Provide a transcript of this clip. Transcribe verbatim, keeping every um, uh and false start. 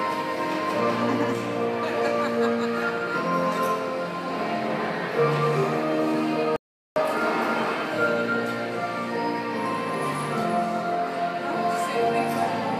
(no speech)